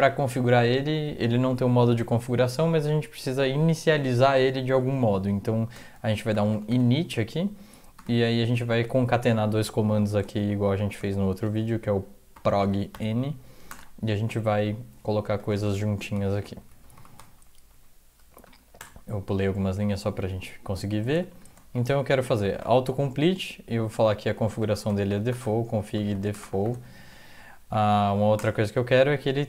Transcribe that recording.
Para configurar ele não tem um modo de configuração, mas a gente precisa inicializar ele de algum modo. Então a gente vai dar um init aqui, e aí a gente vai concatenar dois comandos aqui, igual a gente fez no outro vídeo, que é o prog n, e a gente vai colocar coisas juntinhas aqui. Eu pulei algumas linhas só para a gente conseguir ver. Então eu quero fazer autocomplete, eu vou falar que a configuração dele é default, config default. Uma outra coisa que eu quero é que ele